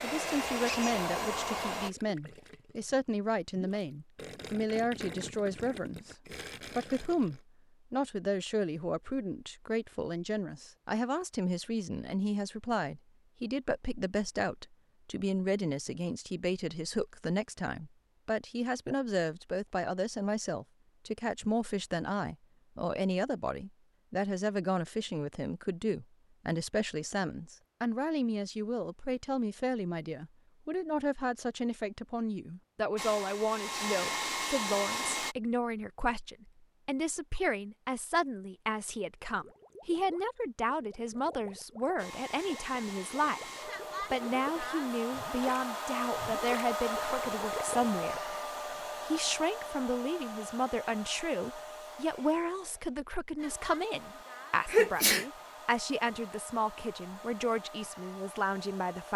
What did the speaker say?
The distance we recommend at which to keep these men is certainly right in the main. Familiarity destroys reverence. But with whom? Not with those surely who are prudent, grateful, and generous. I have asked him his reason, and he has replied, he did but pick the best out, to be in readiness against he baited his hook the next time. But he has been observed, both by others and myself, to catch more fish than I, or any other body, that has ever gone a-fishing with him, could do, and especially salmons. And rally me as you will, pray tell me fairly, my dear, would it not have had such an effect upon you? That was all I wanted to know, said Lawrence, ignoring her question, and disappearing as suddenly as he had come. He had never doubted his mother's word at any time in his life, but now he knew beyond doubt that there had been crooked work somewhere. He shrank from believing his mother untrue, yet where else could the crookedness come in? Asked abruptly, as she entered the small kitchen where George Eastman was lounging by the fire.